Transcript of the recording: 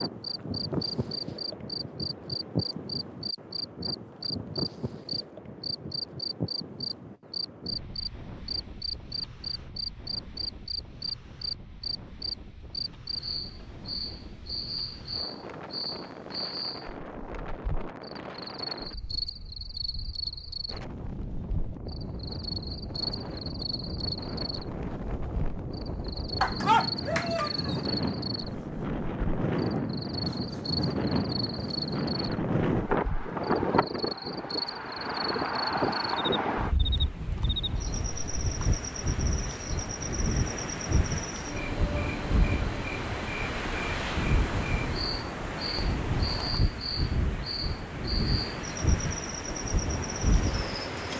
(no speech)